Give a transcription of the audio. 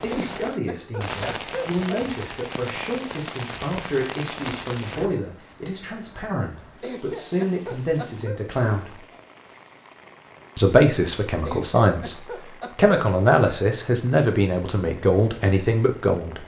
If you study a steam jet, you will notice that for a short distance after it issues from the boiler, it is transparent, but soon it condenses into cloud. It's a basis for chemical science. Chemical analysis has never been able to make gold anything but gold.